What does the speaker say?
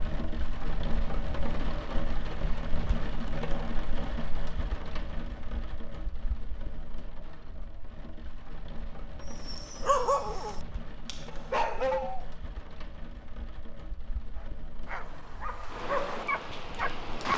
(no speech)